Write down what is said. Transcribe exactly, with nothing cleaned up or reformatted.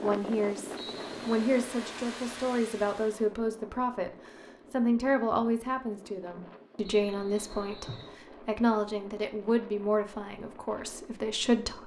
One hears, one hears such dreadful stories about those who oppose the prophet. Something terrible always happens to them. To Jane on this point, acknowledging that it would be mortifying, of course, if they should talk